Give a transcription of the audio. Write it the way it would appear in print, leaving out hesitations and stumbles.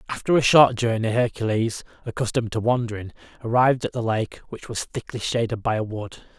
After a short journey, Hercules, accustomed to wandering, arrived at the lake, which was thickly shaded by a wood.